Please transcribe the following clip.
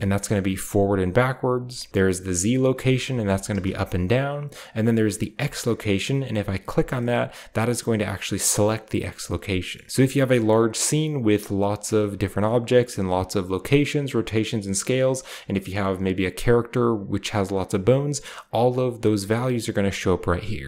and that's going to be forward and backwards. There's the Z location, and that's going to be up and down. And then there's the X location, and if I click on that, that is going to actually select the X location. So if you have a large scene with lots of different objects and lots of locations, rotations, and scales, and if you have maybe a character which has lots of bones, all of those values are going to show up right here.